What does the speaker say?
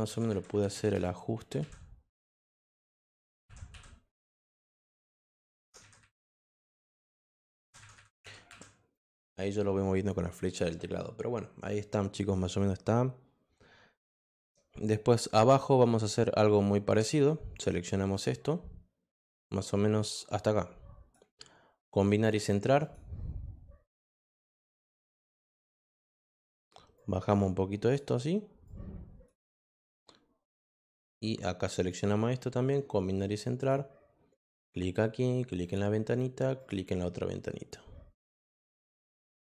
Más o menos lo pude hacer el ajuste. Ahí yo lo voy moviendo con la flecha del teclado. Pero bueno, ahí están, chicos, más o menos está. Después abajo vamos a hacer algo muy parecido. Seleccionamos esto. Más o menos hasta acá. Combinar y centrar. Bajamos un poquito esto así. Y acá seleccionamos esto también. Combinar y centrar. Clic aquí, clic en la ventanita, clic en la otra ventanita.